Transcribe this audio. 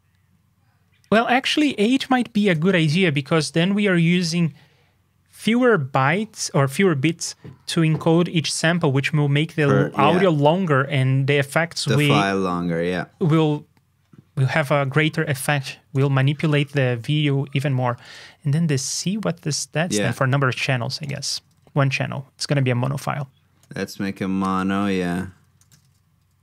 Well, actually 8 might be a good idea because then we are using fewer bytes or fewer bits to encode each sample, which will make the audio longer and the effects file longer, yeah. Will have a greater effect. We'll manipulate the video even more. And then the C, what does that stand for? Number of channels, I guess. 1 channel. It's going to be a mono file. Let's make a mono, yeah.